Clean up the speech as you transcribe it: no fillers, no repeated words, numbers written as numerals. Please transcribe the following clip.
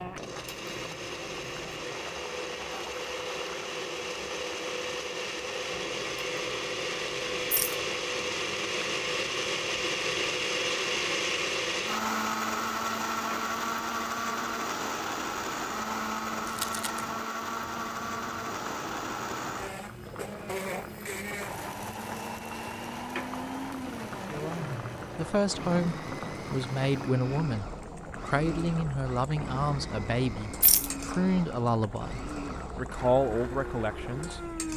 The first home was made when a woman, cradling in her loving arms a baby, crooned a lullaby. Recall old recollections,